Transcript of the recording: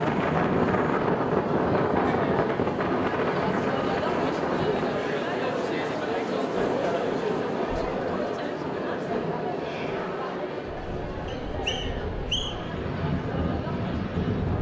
(no speech)